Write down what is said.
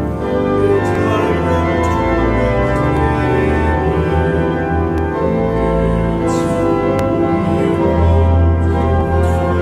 (no speech)